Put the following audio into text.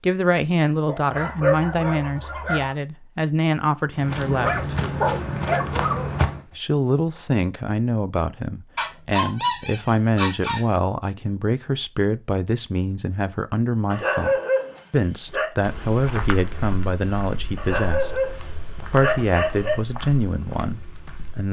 Give the right hand, little daughter, and mind thy manners, he added, as Nan offered him her left. She'll little think I know about him, and, if I manage it well, I can break her spirit by this means and have her under my thumb, convinced that, however he had come by the knowledge he possessed, the part he acted was a genuine one,